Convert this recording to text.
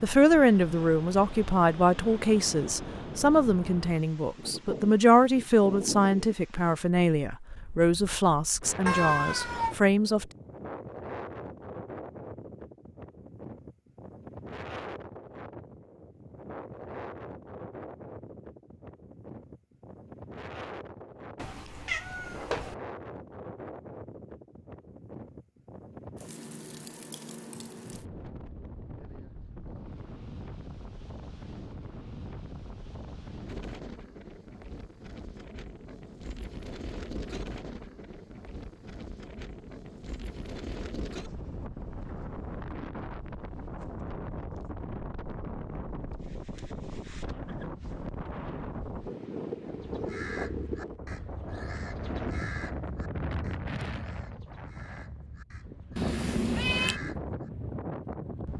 The further end of the room was occupied by tall cases, some of them containing books, but the majority filled with scientific paraphernalia, rows of flasks and jars, frames of